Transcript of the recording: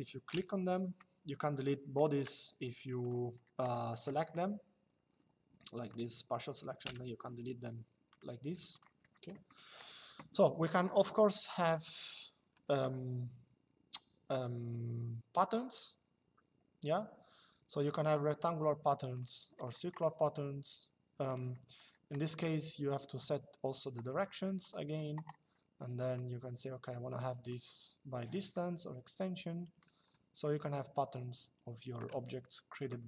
if you click on them. You can delete bodies if you select them, like this partial selection, then you can delete them like this. Okay. So we can of course have patterns. Yeah. So you can have rectangular patterns or circular patterns. In this case, you have to set also the directions again, and then you can say, okay, I want to have this by distance or extension. So you can have patterns of your objects created